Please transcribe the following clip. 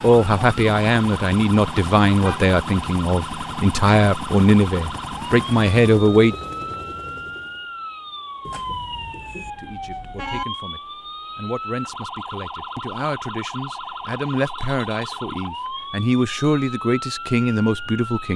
Oh, how happy I am that I need not divine what they are thinking of in Tyre or Nineveh. Break my head over weight to Egypt or taken from it, and what rents must be collected. To our traditions, Adam left paradise for Eve, and he was surely the greatest king and the most beautiful king.